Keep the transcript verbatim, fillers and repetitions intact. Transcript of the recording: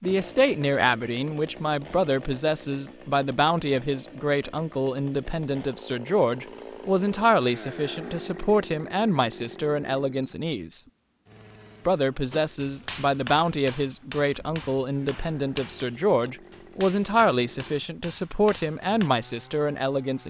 The estate near Aberdeen, which my brother possesses by the bounty of his great-uncle independent of Sir George, was entirely sufficient to support him and my sister in elegance and ease. Brother possesses by the bounty of his great-uncle independent of Sir George, was entirely sufficient to support him and my sister in elegance